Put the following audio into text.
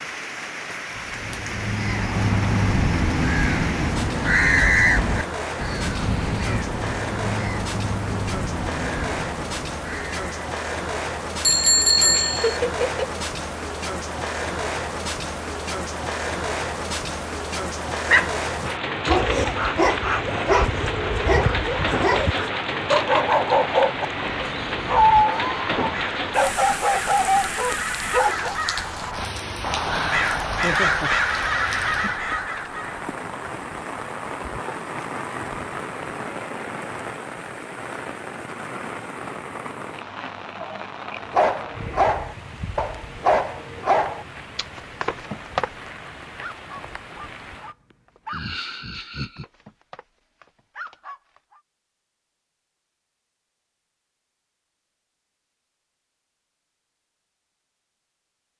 (no speech)